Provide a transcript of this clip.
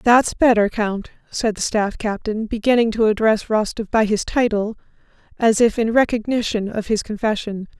"That's better, Count," said the staff captain, beginning to address Rostov by his title, as if in recognition of his confession.